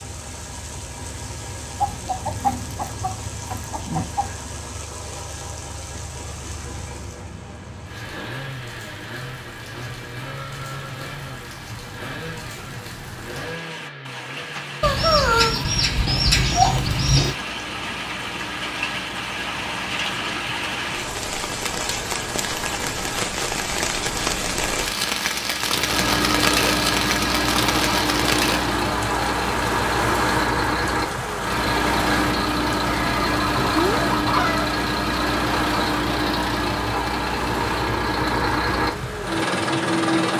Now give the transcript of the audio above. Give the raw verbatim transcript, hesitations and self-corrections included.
(no speech)